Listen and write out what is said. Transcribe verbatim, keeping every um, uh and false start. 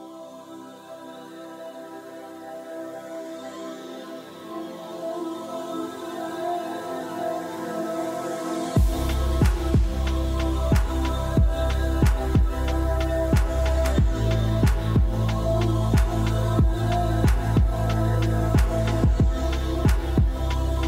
(no speech)